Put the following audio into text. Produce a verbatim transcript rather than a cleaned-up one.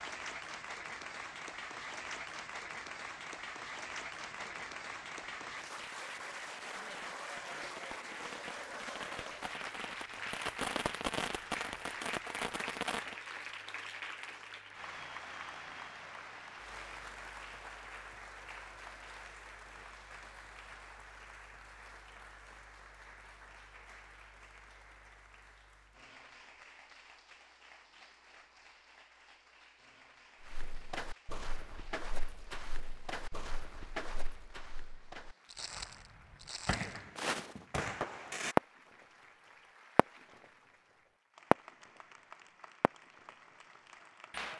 (no speech)